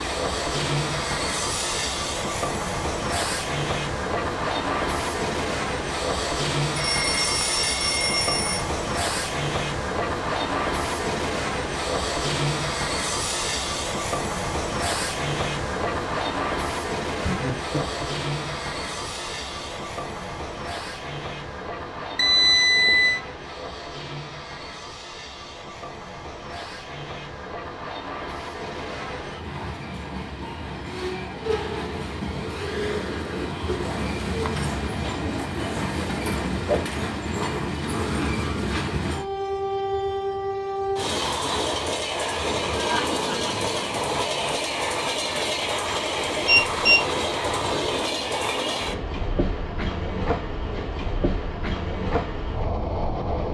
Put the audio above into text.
(no speech)